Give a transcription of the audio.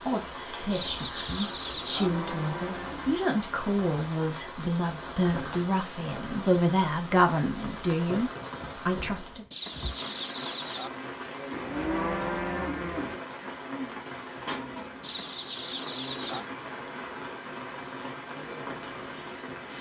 Odds fishman, Shootwater, you don't call those bloodthirsty ruffians over there government, do you? I trust to...